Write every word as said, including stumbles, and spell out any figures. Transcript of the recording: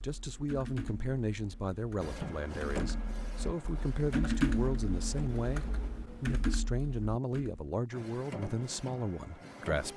Just as we often compare nations by their relative land areas, so if we compare these two worlds in the same way, we have the strange anomaly of a larger world within a smaller one. Grasp